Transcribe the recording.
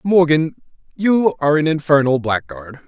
Morgan, you are an infernal blackguard.